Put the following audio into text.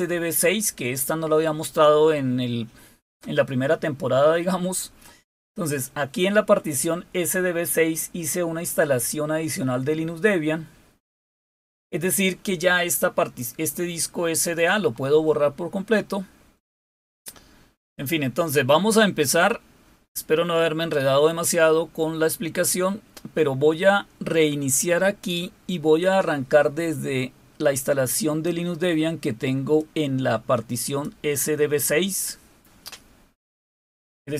DB6, que esta no lo había mostrado en la primera temporada, digamos. Entonces aquí en la partición SDB6 hice una instalación adicional de Linux Debian. Es decir que ya este disco SDA lo puedo borrar por completo. En fin, entonces vamos a empezar. Espero no haberme enredado demasiado con la explicación, pero voy a reiniciar aquí y voy a arrancar desde la instalación de Linux Debian que tengo en la partición SDB6. Es